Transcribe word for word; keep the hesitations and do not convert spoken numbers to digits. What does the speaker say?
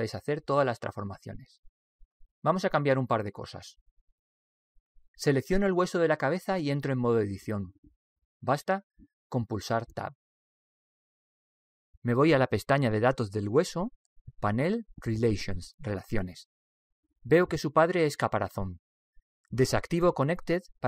deshacer todas las transformaciones. Vamos a cambiar un par de cosas. Selecciono el hueso de la cabeza y entro en modo edición. Basta con pulsar Tab. Me voy a la pestaña de datos del hueso, panel Relations, relaciones. Veo que su padre es Caparazón. Desactivo Connected